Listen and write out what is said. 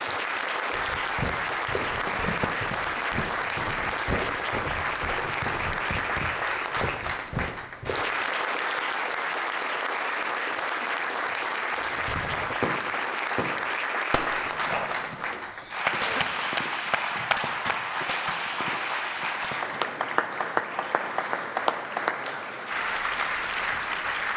(no speech)